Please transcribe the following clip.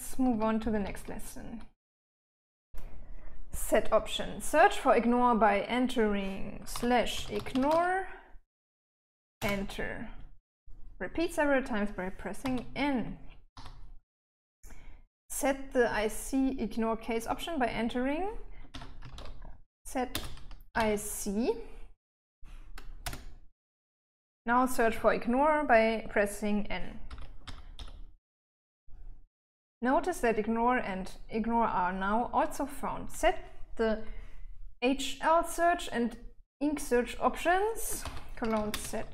move on to the next lesson. Set option. Search for ignore by entering /ignore, enter. Repeat several times by pressing N. Set the IC ignore case option by entering set IC. Now search for ignore by pressing N. Notice that ignore and ignore are now also found. Set the HL search and ink search options, /set